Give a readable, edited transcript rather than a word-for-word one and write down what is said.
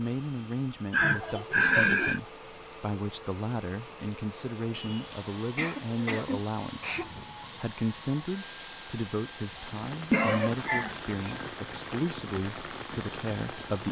made an arrangement with Dr. Templeton, by which the latter, in consideration of a liberal annual allowance, had consented to devote his time and medical experience exclusively to the care of the